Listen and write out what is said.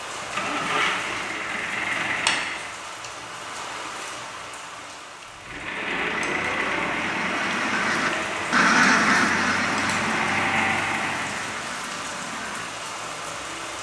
(no speech)